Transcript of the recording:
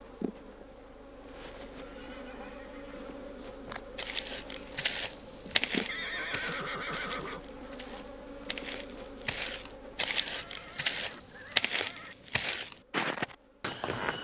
(no speech)